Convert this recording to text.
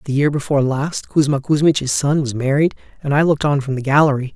The year before last, Kuzma Kuzmich's son was married, and I looked on from the gallery.